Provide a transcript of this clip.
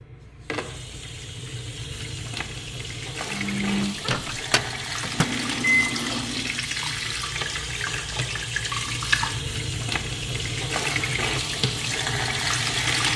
(no speech)